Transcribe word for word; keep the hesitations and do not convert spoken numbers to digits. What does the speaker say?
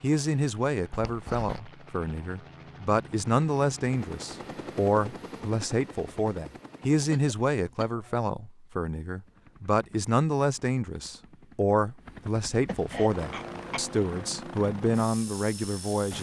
He is in his way a clever fellow for a nigger, but is none the less dangerous, or less hateful for that. He is in his way a clever fellow for a nigger, but is none the less dangerous, or less hateful for that. Stewards, who had been on the regular voyage